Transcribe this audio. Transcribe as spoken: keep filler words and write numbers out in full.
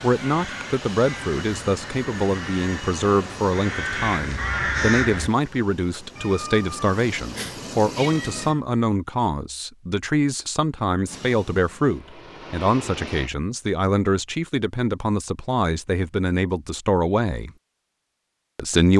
Were it not that the breadfruit is thus capable of being preserved for a length of time, the natives might be reduced to a state of starvation, for owing to some unknown cause, the trees sometimes fail to bear fruit, and on such occasions the islanders chiefly depend upon the supplies they have been enabled to store away. Sinuous